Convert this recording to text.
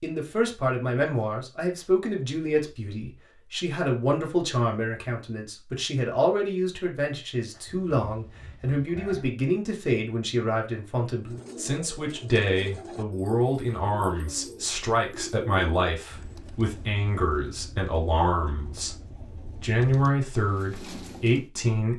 In the first part of my memoirs, I have spoken of Juliet's beauty. She had a wonderful charm in her countenance, but she had already used her advantages too long, and her beauty was beginning to fade when she arrived in Fontainebleau. Since which day the world in arms strikes at my life with angers and alarms. January 3rd, 18